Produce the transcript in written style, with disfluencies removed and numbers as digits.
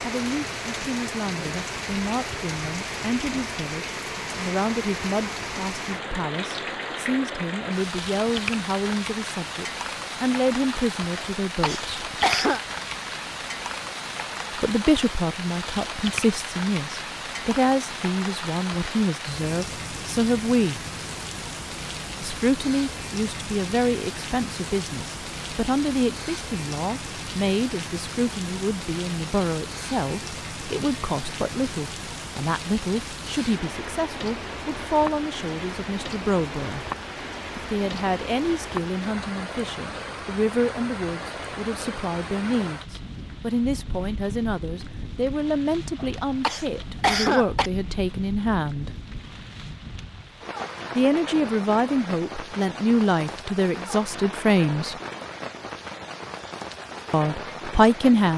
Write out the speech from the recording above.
Having reached Eastern's Landing, they marched inland, entered his village, surrounded his mud-plastered palace, seized him amid the yells and howlings of his subjects, and led him prisoner to their boats. But the bitter part of my cup consists in this, that as he has won what he has deserved, so have we. Scrutiny used to be a very expensive business, but under the existing law, made as the scrutiny would be in the borough itself, it would cost but little, and that little, should he be successful, would fall on the shoulders of Mr. Browborough. If they had had any skill in hunting and fishing, the river and the woods would have supplied their needs, but in this point, as in others, they were lamentably unfit for the work they had taken in hand. The energy of reviving hope lent new life to their exhausted frames. Pike in hand,